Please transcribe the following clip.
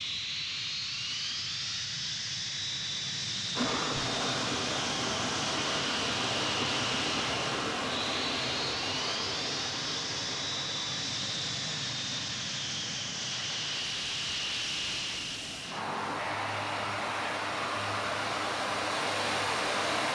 (no speech)